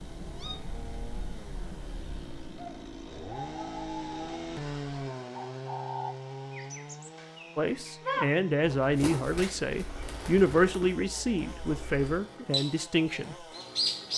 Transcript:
Place, and as I need hardly say, universally received with favor and distinction.